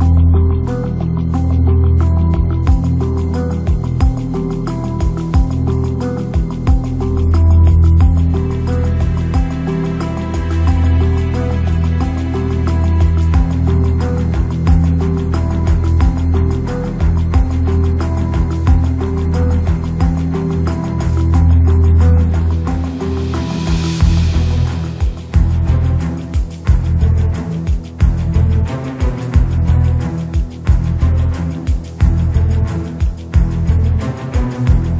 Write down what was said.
(no speech)